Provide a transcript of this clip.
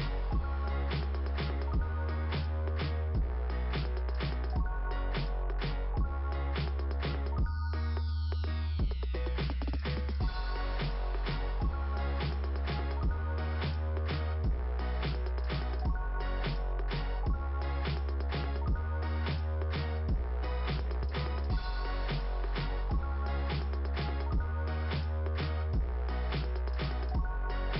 (no speech)